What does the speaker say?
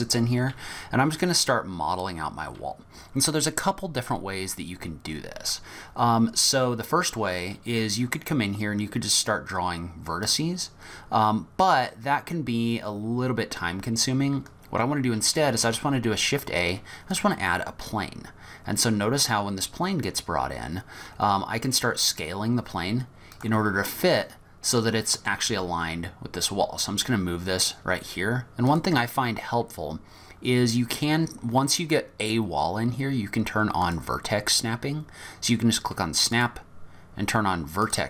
that's in here, and I'm just going to start modeling out my wall. And so there's a couple different ways that you can do this. So the first way is you could come in here and you could just start drawing vertices, but that can be a little bit time consuming. What I want to do instead is I just want to do a Shift A. I just want to add a plane. And so notice how when this plane gets brought in, I can start scaling the plane in order to fit so that it's actually aligned with this wall. So I'm just going to move this right here. And one thing I find helpful is you can, once you get a wall in here, you can turn on vertex snapping. So you can just click on snap and turn on vertex